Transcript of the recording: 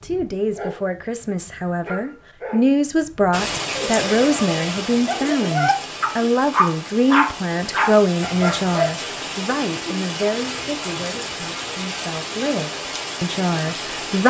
2 days before Christmas, however, news was brought that rosemary had been found, a lovely green plant growing in a jar, right in the very thicket where the prince himself lived.